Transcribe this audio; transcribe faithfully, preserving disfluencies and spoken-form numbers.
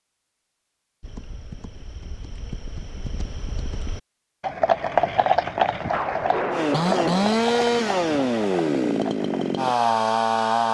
(no speech)